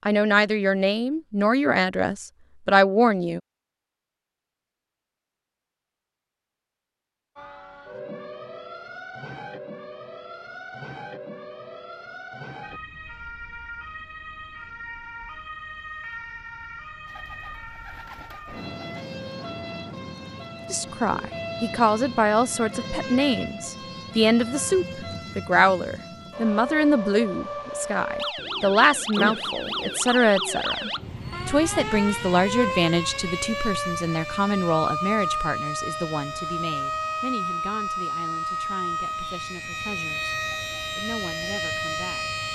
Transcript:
I know neither your name nor your address, but I warn you, this cry. He calls it by all sorts of pet names. The end of the soup, the growler, the mother in the blue, the sky, the last mouthful, etc., etc. Choice that brings the larger advantage to the two persons in their common role of marriage partners is the one to be made. Many had gone to the island to try and get possession of her treasures, but no one had ever come back.